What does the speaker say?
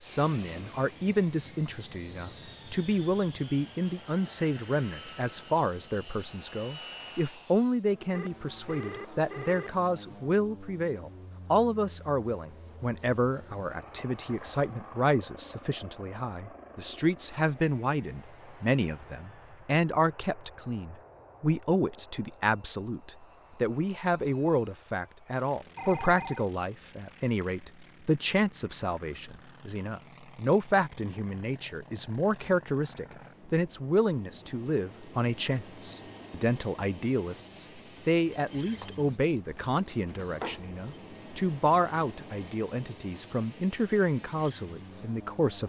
Some men are even disinterested enough to be willing to be in the unsaved remnant as far as their persons go, if only they can be persuaded that their cause will prevail. All of us are willing, whenever our activity excitement rises sufficiently high. The streets have been widened, many of them, and are kept clean. We owe it to the absolute that we have a world of fact at all. For practical life, at any rate, the chance of salvation is enough. No fact in human nature is more characteristic than its willingness to live on a chance. Dental idealists, they at least obey the Kantian direction enough to bar out ideal entities from interfering causally in the course of